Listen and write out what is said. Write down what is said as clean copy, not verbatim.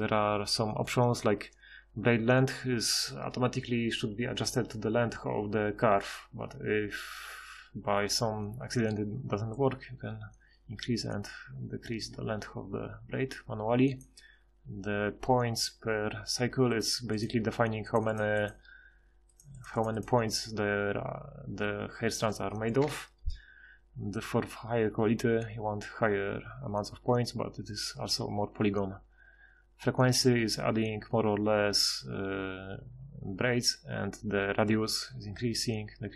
There are some options like blade length is automatically should be adjusted to the length of the curve, but if by some accident it doesn't work, you can increase and decrease the length of the blade manually. The points per cycle is basically defining how many points the hair strands are made of. For higher quality you want higher amounts of points, but it is also more polygon. Frequency is adding more or less braids, and the radius is increasing,